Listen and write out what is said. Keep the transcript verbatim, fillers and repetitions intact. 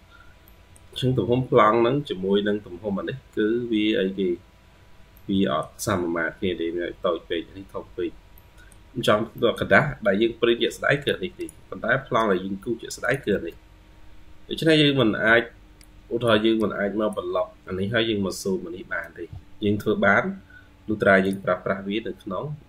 Chúng tụi hôm plan nắng chỉ môi nâng tụi hôm mà đấy cứ vì ấy thì vì ở sầm mà kia để tội về thì thông về trong đó cả đá đại dương project đáy cửa này thì còn đáy plan là dương cứu chuyện đáy cửa này để cho nên mình ai ô thời dương mình ai mà bật lọc anh ấy hay dương một số mình đi bàn thì nhưng thưa bán lúc ra dương bạc bạc viết được nóng